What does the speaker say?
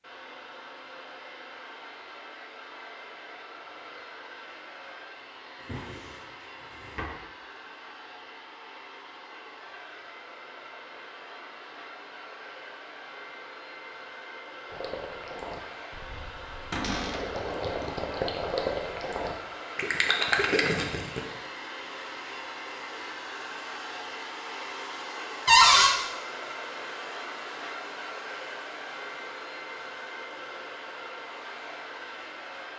(no speech)